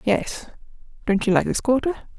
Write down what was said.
Yes. Don't you like this quarter?